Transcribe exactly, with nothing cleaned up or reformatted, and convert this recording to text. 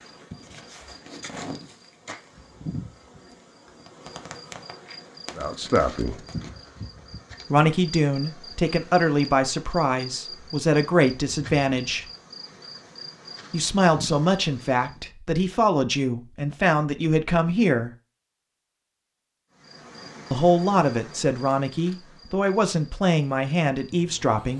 Without stopping. Ronicky Dune, taken utterly by surprise, was at a great disadvantage. You smiled so much, in fact, that he followed you and found that you had come here. "The whole lot of it," said Ronicky, "though I wasn't playing my hand at eavesdropping.